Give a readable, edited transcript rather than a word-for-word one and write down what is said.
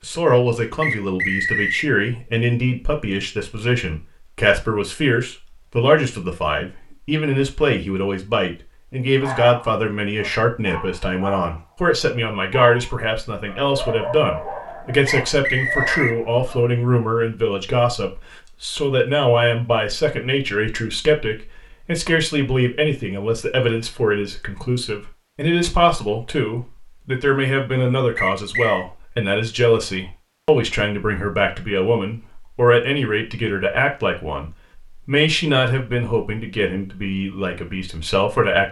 Sora was a clumsy little beast of a cheery and indeed puppyish disposition. Casper was fierce, the largest of the five. Even in his play he would always bite, and gave his godfather many a sharp nip as time went on. For it set me on my guard as perhaps nothing else would have done, against accepting for true all floating rumor and village gossip, so that now I am by second nature a true skeptic, and scarcely believe anything unless the evidence for it is conclusive. And it is possible, too, that there may have been another cause as well, and that is jealousy, always trying to bring her back to be a woman, or at any rate to get her to act like one. May she not have been hoping to get him to be like a beast himself, or to act